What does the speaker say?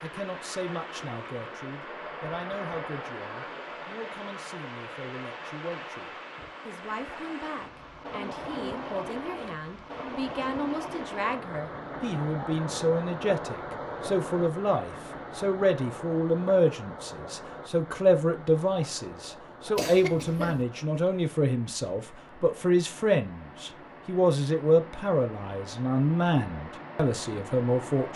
I cannot say much now, Gertrude, but I know how good you are. You will come and see me if they will let you, won't you? His wife hung back, and he, holding her hand, began almost to drag her. He who had been so energetic, so full of life, so ready for all emergencies, so clever at devices, so able to manage not only for himself, but for his friends. He was, as it were, paralysed and unmanned. Jealousy of her more fortunate